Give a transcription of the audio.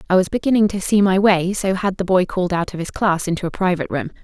I was beginning to see my way, so had the boy called out of his class into a private room.